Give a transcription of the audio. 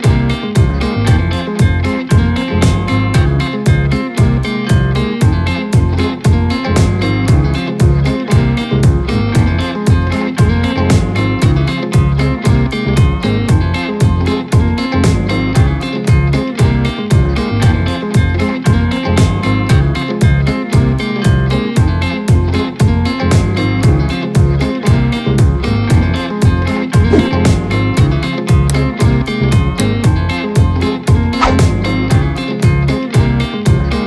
(no speech)